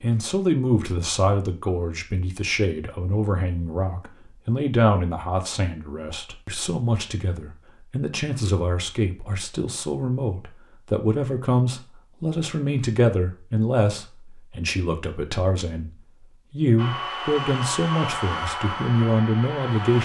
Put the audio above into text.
And so they moved to the side of the gorge beneath the shade of an overhanging rock and lay down in the hot sand to rest. We're so much together, and the chances of our escape are still so remote that whatever comes, let us remain together unless, and she looked up at Tarzan, you, who have done so much for us to whom you are under no obligation,